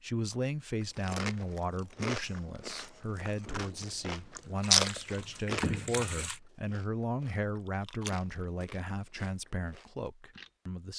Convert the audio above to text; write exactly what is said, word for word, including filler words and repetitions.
She was laying face down in the water, motionless, her head towards the sea, one arm stretched out before her, and her long hair wrapped around her like a half-transparent cloak. Of the